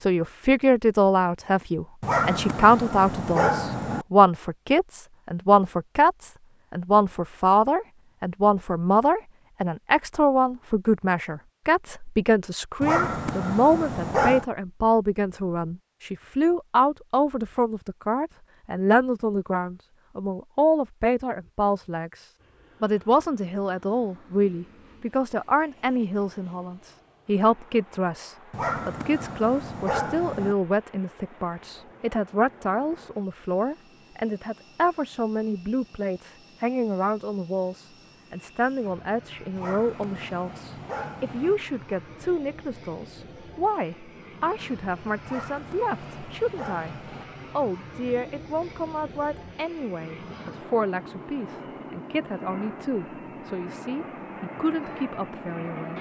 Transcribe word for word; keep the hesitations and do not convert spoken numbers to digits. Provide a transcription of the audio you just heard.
So you figured it all out, have you? And she counted out the dolls. One for Kit, and one for Kat, and one for Father, and one for Mother, and an extra one for good measure. Kat began to scream the moment that Peter and Paul began to run. She flew out over the front of the cart and landed on the ground, among all of Peter and Paul's legs. But it wasn't a hill at all, really, because there aren't any hills in Holland. He helped Kit dress, but Kit's clothes were still a little wet in the thick parts. It had red tiles on the floor, and it had ever so many blue plates hanging around on the walls and standing on edge in a row on the shelves. If you should get two Nicholas dolls, why, I should have my two cents left, shouldn't I? Oh dear, it won't come out right anyway. But four legs apiece, and Kit had only two, so you see, he couldn't keep up very well.